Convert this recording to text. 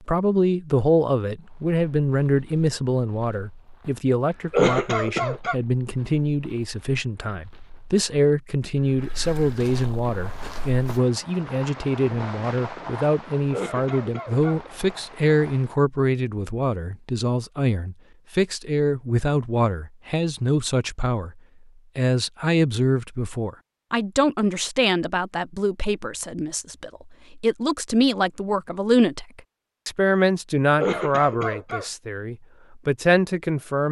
Probably the whole of it would have been rendered immiscible in water if the electrical operation had been continued a sufficient time. This air continued several days in water, and was even agitated in water without any farther Though fixed air incorporated with water dissolves iron, fixed air without water has no such power, as I observed before. I don't understand about that blue paper, said Mrs. Biddle. It looks to me like the work of a lunatic. Experiments do not corroborate this theory, but tend to confirm